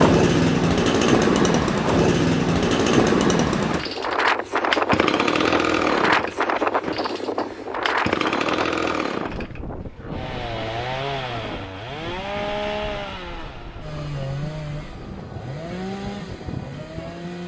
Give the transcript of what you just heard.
(no speech)